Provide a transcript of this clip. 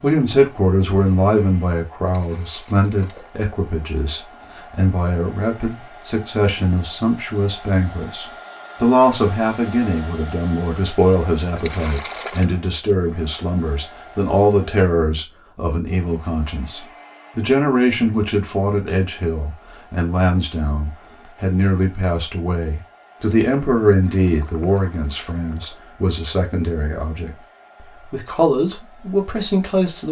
William's headquarters were enlivened by a crowd of splendid equipages and by a rapid succession of sumptuous banquets. The loss of half a guinea would have done more to spoil his appetite and to disturb his slumbers than all the terrors of an evil conscience. The generation which had fought at Edgehill and Lansdowne had nearly passed away. To the Emperor, indeed, the war against France was a secondary object. With collars, we're pressing close to the